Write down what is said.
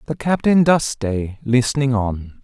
The captain does stay, listening on.